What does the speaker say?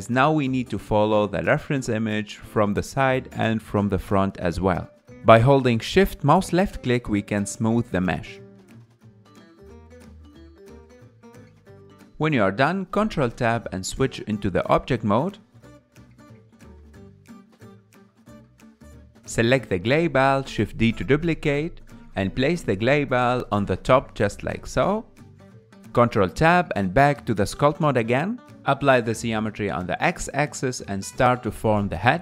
Now we need to follow the reference image from the side and from the front as well. By holding Shift mouse left click, we can smooth the mesh. When you are done, Ctrl Tab and switch into the object mode. Select the Glayball, Shift D to duplicate, and place the Glayball on the top just like so. Ctrl Tab and back to the sculpt mode again. Apply the geometry on the X-axis and start to form the head.